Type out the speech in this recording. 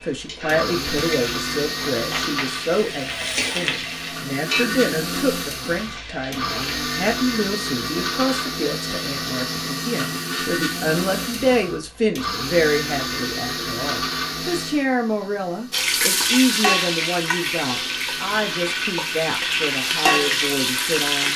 So she quietly put away the silk dress she was so anxious to finish, and after dinner took the French tidy, happy little Susie across the fields to Aunt Martha's again, where the unlucky day was finished very happily after all. This chair, Marilla, is easier than the one you got. I just peeked out for the hired boy to sit on.